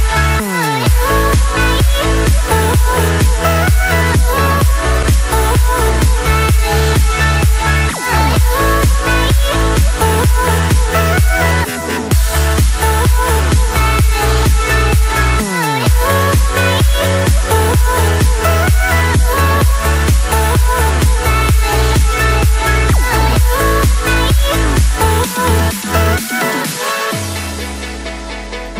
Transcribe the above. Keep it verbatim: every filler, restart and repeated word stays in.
(no speech)